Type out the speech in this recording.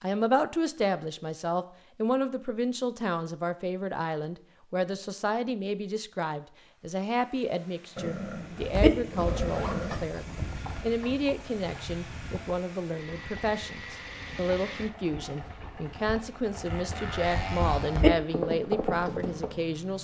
I am about to establish myself in one of the provincial towns of our favored island, where the society may be described as a happy admixture of the agricultural and the clerical, in immediate connection with one of the learned professions. A little confusion, in consequence of Mr. Jack Maldon having lately proffered his occasional